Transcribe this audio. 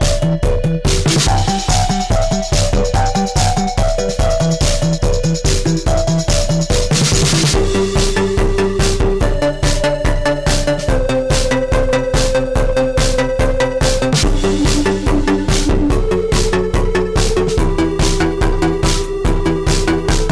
(no speech)